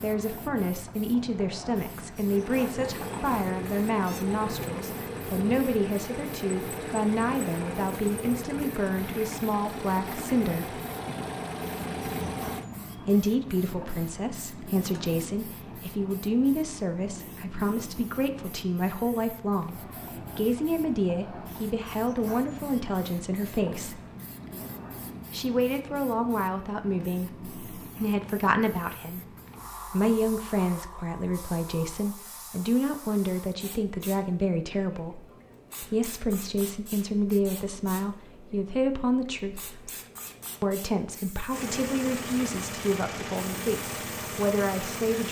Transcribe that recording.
There is a furnace in each of their stomachs, and they breathe such fire out of their mouths and nostrils that nobody has hitherto gone nigh them without being instantly burned to a small black cinder." "Indeed, beautiful princess," answered Jason, "if you will do me this service, I promise to be grateful to you my whole life long." Gazing at Medea, he beheld a wonderful intelligence in her face. She waited for a long while without moving, and had forgotten about him. "My young friends," quietly replied Jason, "I do not wonder that you think the dragon very terrible." "Yes, Prince Jason," answered Medea with a smile, "you have hit upon the truth." "Or attempts and positively refuses to give up the golden fleece, whether I slay the